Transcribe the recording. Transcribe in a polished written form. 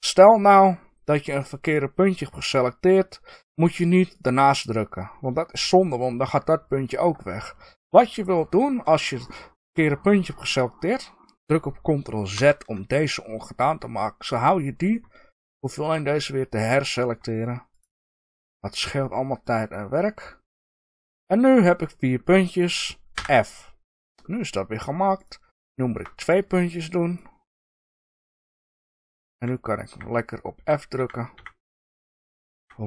Stel nou dat je een verkeerde puntje hebt geselecteerd, moet je niet ernaast drukken. Want dat is zonde, want dan gaat dat puntje ook weg. Wat je wilt doen als je het verkeerde puntje hebt geselecteerd, druk op Ctrl-Z om deze ongedaan te maken. Zo hou je die, hoef je alleen deze weer te herselecteren. Dat scheelt allemaal tijd en werk. En nu heb ik 4 puntjes, F. Nu is dat weer gemaakt. Nu moet ik 2 puntjes doen. En nu kan ik lekker op F drukken.